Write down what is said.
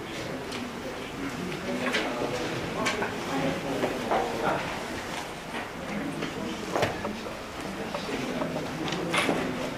(no speech)